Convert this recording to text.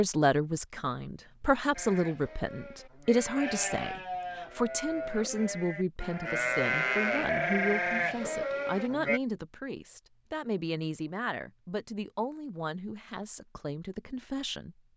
His letter was kind, perhaps a little repentant. It is hard to say, for 10 persons will repent of a sin for one who will confess it. I do not mean to the priest. That may be an easy matter, but to the only one who has a claim to the confession.